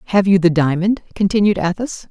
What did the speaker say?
"Have you the diamond?" continued Athos.